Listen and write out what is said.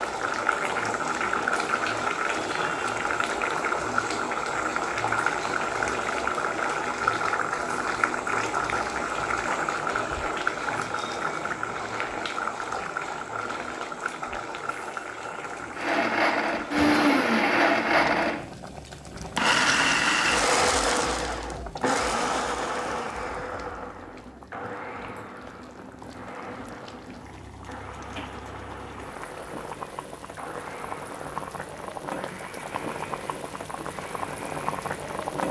(no speech)